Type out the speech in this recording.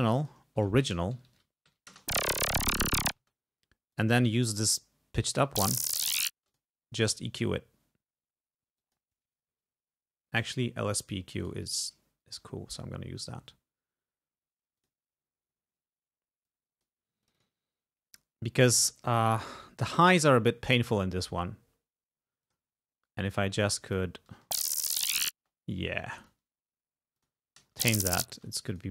original, and then use this pitched up one, just EQ it. Actually, LSP EQ is cool, so I'm going to use that. Because the highs are a bit painful in this one. And if I just could, yeah, tame that, it's going to be